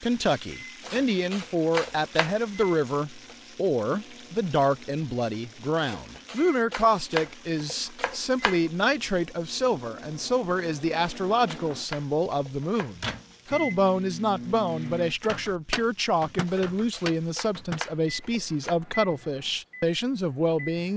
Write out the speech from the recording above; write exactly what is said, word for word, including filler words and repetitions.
Kentucky, Indian for at the head of the river or the dark and bloody ground. Lunar caustic is simply nitrate of silver, and silver is the astrological symbol of the moon. Cuttlebone is not bone, but a structure of pure chalk embedded loosely in the substance of a species of cuttlefish. Stations of well-being